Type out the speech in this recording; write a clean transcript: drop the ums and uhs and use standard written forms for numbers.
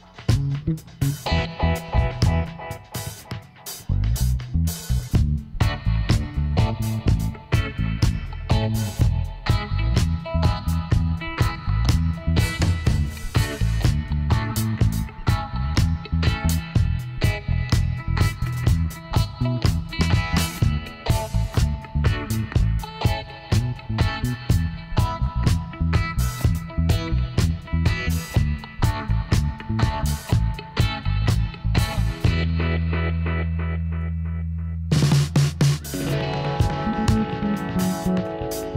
(no speech)